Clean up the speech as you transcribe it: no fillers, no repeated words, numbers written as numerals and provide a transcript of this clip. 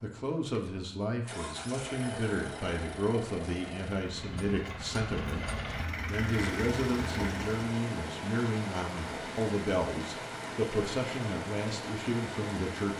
The close of his life was much embittered by the growth of the anti-Semitic sentiment, and his residence in Germany was merely on all the bells. The procession at last issued from the church